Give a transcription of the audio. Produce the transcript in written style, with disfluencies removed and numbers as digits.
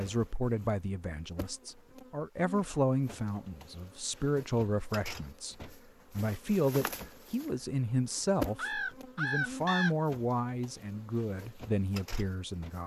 as reported by the evangelists, are ever-flowing fountains of spiritual refreshments, and I feel that he was in himself even far more wise and good than he appears in the Gospel.